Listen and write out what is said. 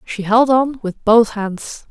She held on with both hands.